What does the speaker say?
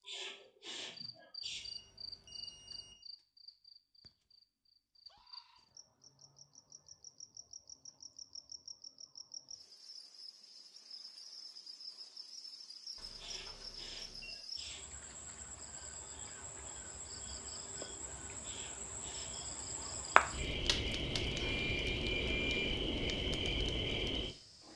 (no speech)